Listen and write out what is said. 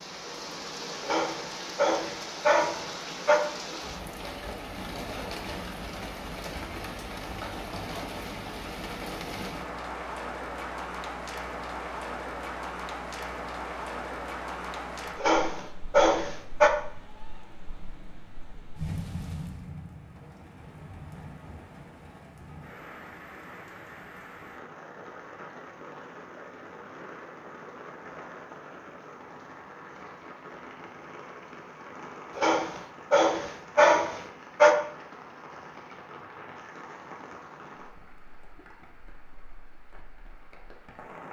(no speech)